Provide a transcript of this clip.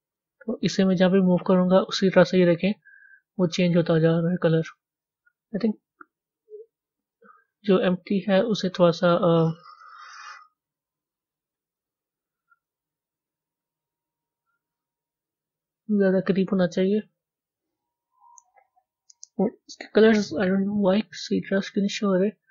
तो इसे मैं जहाँ पे मूव करूँगा उसी तरह से ही रखें, वो चेंज होता जा रहा है कलर। आई थिंक जो एम्प्टी है उसे थोड़ा सा ज़्यादा करीब होना चाहिए। और इसके colours I don't know why citrus के नहीं शो हो रहे।